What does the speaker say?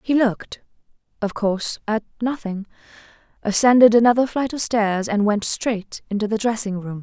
He looked, of course, at nothing, ascended another flight of stairs, and went straight into the dressing-room.